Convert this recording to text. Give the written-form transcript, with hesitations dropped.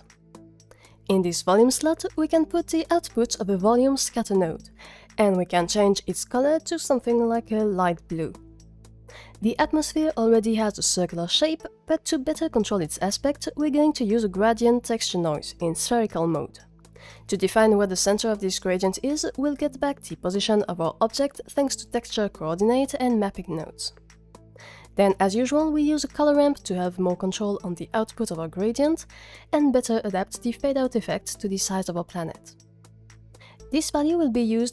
In this volume slot, we can put the output of a volume scatter node, and we can change its color to something like a light blue. The atmosphere already has a circular shape, but to better control its aspect, we're going to use a gradient texture noise in spherical mode. To define where the center of this gradient is, we'll get back the position of our object thanks to texture coordinate and mapping nodes. Then, as usual, we use a color ramp to have more control on the output of our gradient and better adapt the fade-out effect to the size of our planet. This value will be used